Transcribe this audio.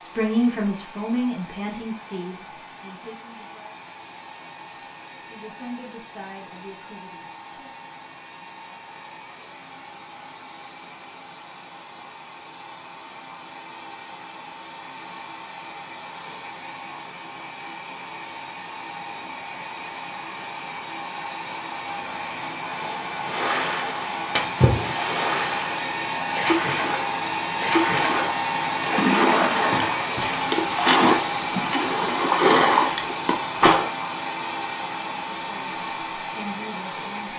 springing from his foaming and panting steed, and taking the bridle, he descended the side of the acclivity.